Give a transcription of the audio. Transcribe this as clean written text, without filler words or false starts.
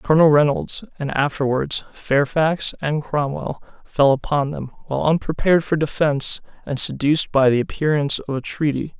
Colonel Reynolds, and afterwards Fairfax and Cromwell, fell upon them, while unprepared for defense and seduced by the appearance of a treaty.